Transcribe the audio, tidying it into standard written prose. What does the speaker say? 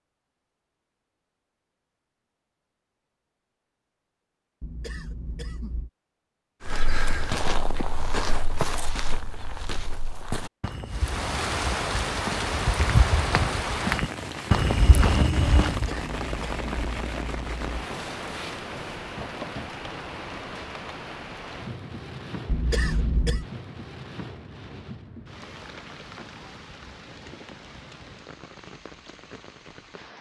(no speech)